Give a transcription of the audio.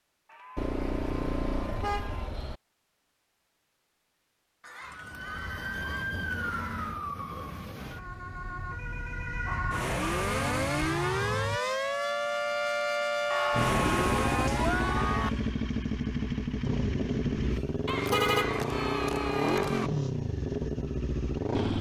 (no speech)